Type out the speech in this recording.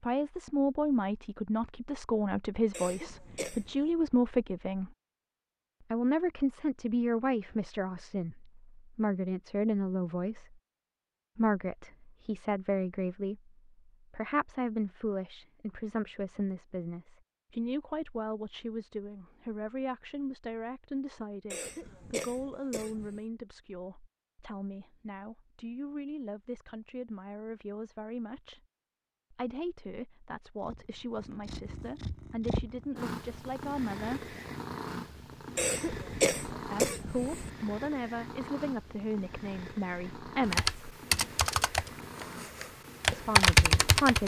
Try as the small boy might, he could not keep the scorn out of his voice, but Julia was more forgiving. "I will never consent to be your wife, Mr. Austen," Margaret answered in a low voice. "Margaret," he said very gravely, "perhaps I have been foolish and presumptuous in this business." She knew quite well what she was doing. Her every action was direct and decided. The goal alone remained obscure. "Tell me, now, do you really love this country admirer of yours very much?" "I'd hate her, that's what, if she wasn't my sister, and if she didn't look just like our mother, who, more than ever, is living up to her nickname, Mary, MS. Despondently, haunted